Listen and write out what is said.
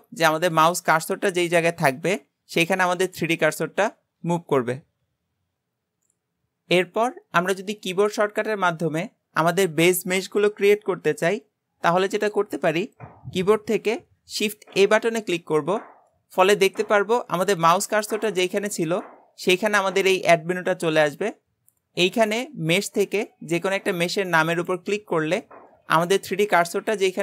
যে আমাদের মাউস কার্সরটা যেই জায়গায় থাকবে সেইখানে আমাদের 3D কার্সরটা মুভ করবে। এরপর আমরা যদি কিবোর্ড শর্টকাটের মাধ্যমে আমাদের বেস মেশগুলো ক্রিয়েট করতে চাই তাহলে যেটা করতে পারি, কিবোর্ড থেকে শিফট এ বাটনে ক্লিক করব, ফলে দেখতে পারবো আমাদের মাউস কার্সরটা যেইখানে ছিল সেইখানে আমাদের এই অ্যাড মেনুটা চলে আসবে। এইখানে মেশ থেকে যে কোনো একটা মেশের নামের উপর ক্লিক করলে আমাদের 3D কার্সরটা যেখানে